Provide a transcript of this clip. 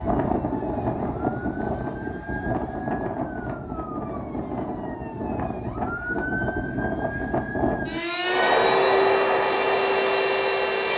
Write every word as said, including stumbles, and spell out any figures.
(no speech)